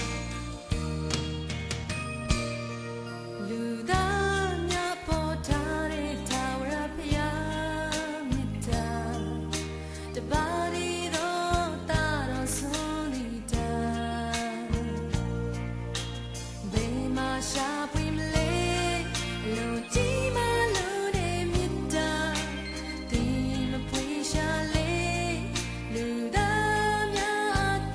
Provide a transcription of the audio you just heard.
(no speech)